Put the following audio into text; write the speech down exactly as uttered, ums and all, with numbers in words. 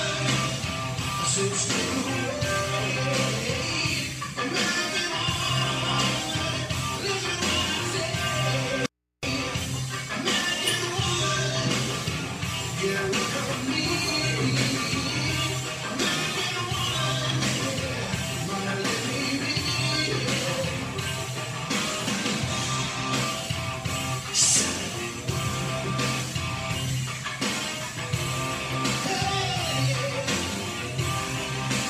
(no speech)